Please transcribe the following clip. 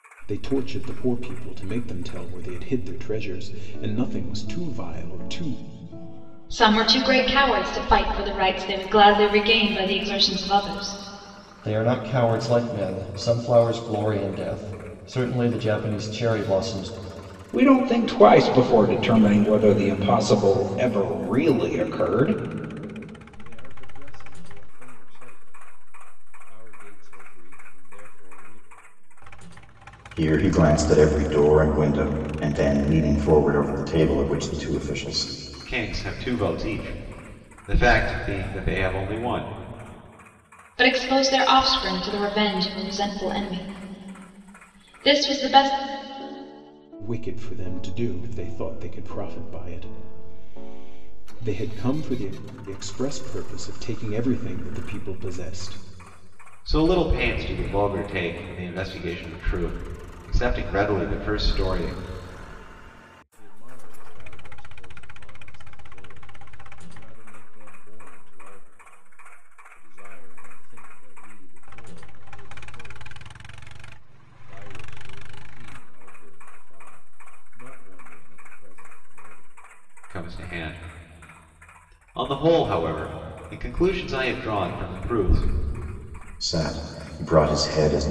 They tortured the poor people to make them tell where they had hid their treasures, and nothing was too vile or too... Some were too great cowards to fight for the rights they would gladly regain by the exertions of others. They are not cowards like men. Some flowers glory in death. Certainly the Japanese cherry blossoms. We don't think twice before determining whether the impossible ever really occurred. Here he glanced at every door and window, and then, leaning forward over the table at which the two officials... Kings have 2 votes each. The fact being that they have only 1. But expose their offspring to the revenge of a resentful enemy. This was the best... wicked for them to do if they thought they could profit by it. They had come for the express purpose of taking everything that the people possessed. So little pains do the vulgar take in the investigation of truth, accepting readily the first story. Comes to hand. On the whole, however, the conclusions I have drawn from the proofs... Sat. He brought his head as